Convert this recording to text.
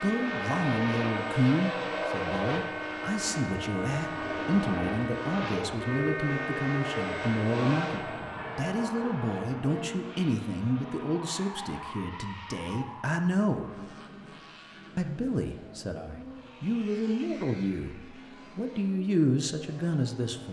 Go wrong, little coon, said Billy. I see what you're at, intimating that our guess was merely to make the coming show more remarkable. Daddy's little boy don't chew anything but the old soap stick here today, I know. Why, Billy, said I, you little mortal, you. What do you use such a gun as this for?